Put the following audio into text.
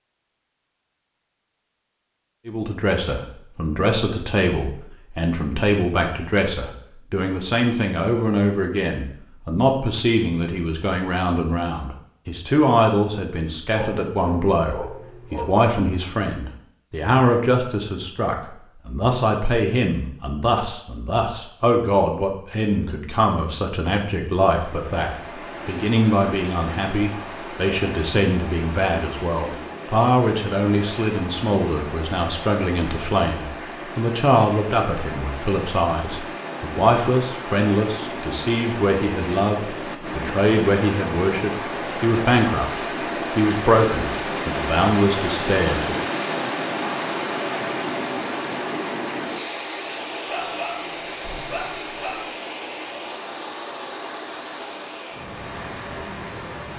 Table to dresser, from dresser to table, and from table back to dresser, doing the same thing over and over again, and not perceiving that he was going round and round. His 2 idols had been scattered at one blow, his wife and his friend. The hour of justice has struck, and thus I pay him, and thus, and thus. O God, what end could come of such an abject life but that, beginning by being unhappy, they should descend to being bad as well. Fire which had only slid and smouldered was now struggling into flame, and the child looked up at him with Philip's eyes, but wifeless, friendless, deceived where he had loved, betrayed where he had worshipped. He was bankrupt, he was broken, with boundless despair.